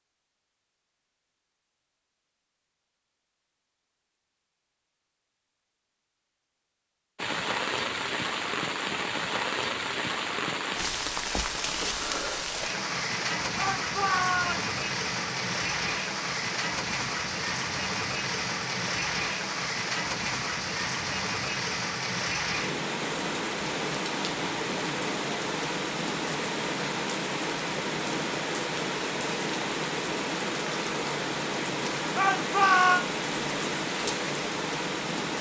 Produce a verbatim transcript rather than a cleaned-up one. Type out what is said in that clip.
Run, run!